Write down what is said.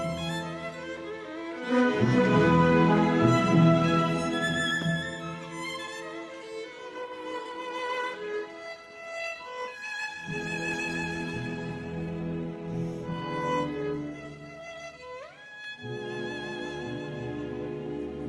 (no speech)